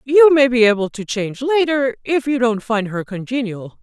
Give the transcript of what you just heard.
You may be able to change later if you don't find her congenial.